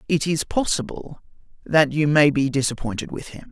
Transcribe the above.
it is possible that you may be disappointed with him.